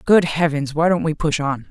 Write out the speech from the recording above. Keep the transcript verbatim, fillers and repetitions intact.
Good heavens, why don't we push on?